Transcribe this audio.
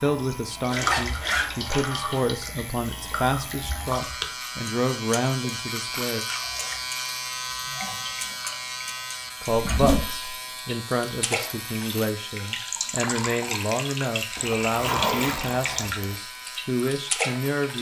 Filled with astonishment, he put his horse upon its fastest trot and drove round into the square, called Bucks, in front of the Stikine Glacier, and remained long enough to allow the few passengers who wished a nearer view